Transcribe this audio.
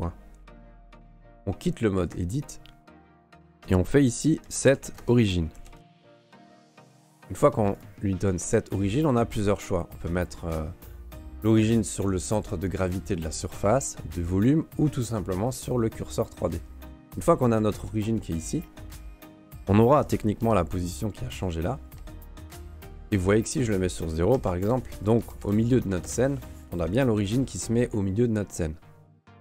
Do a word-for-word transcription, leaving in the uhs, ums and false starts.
Ouais. On quitte le mode Edit. Et on fait ici Set Origin. Une fois qu'on lui donne Set Origin, on a plusieurs choix. On peut mettre euh, l'origine sur le centre de gravité de la surface, de volume, ou tout simplement sur le curseur trois D. Une fois qu'on a notre origine qui est ici, on aura techniquement la position qui a changé là. Et vous voyez que si je le mets sur zéro par exemple, donc au milieu de notre scène, on a bien l'origine qui se met au milieu de notre scène.